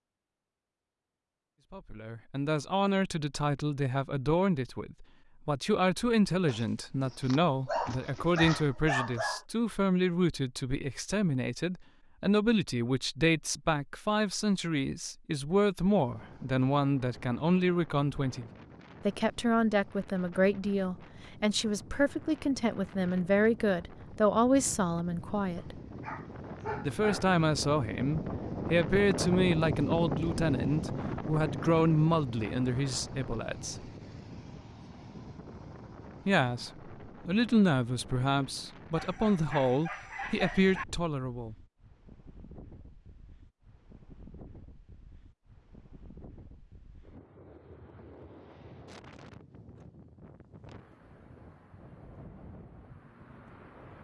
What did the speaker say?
is popular and does honor to the title they have adorned it with. But you are too intelligent not to know that according to a prejudice too firmly rooted to be exterminated, a nobility which dates back 5 centuries is worth more than one that can only reckon 20. They kept her on deck with them a great deal, and she was perfectly content with them and very good, though always solemn and quiet. The first time I saw him, he appeared to me like an old lieutenant who had grown mouldy under his epaulets. Yes, a little nervous perhaps, but upon the whole, he appeared tolerable.